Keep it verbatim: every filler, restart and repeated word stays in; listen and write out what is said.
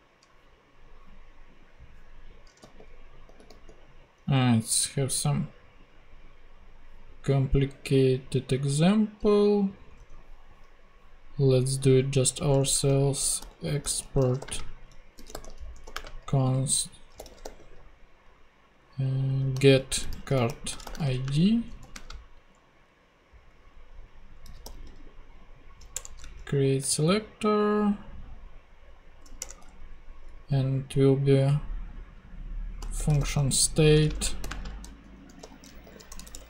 Uh, let's have some complicated example. Let's do it just ourselves. Export const uh, get card I D. Create selector, and it will be function state